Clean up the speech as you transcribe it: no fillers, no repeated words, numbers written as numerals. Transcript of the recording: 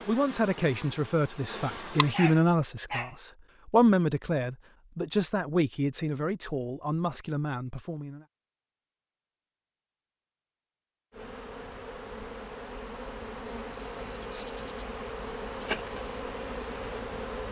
We once had occasion to refer to this fact in a human analysis class. One member declared that just that week he had seen a very tall, unmuscular man performing an